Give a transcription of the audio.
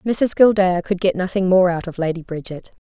Mrs. Kildare could get nothing more out of Lady Bridget.